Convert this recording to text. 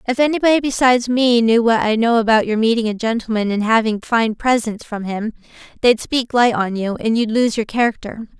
If anybody besides me knew what I know about your meeting a gentleman and having fine presents from him, they'd speak light on you, and you'd lose your character.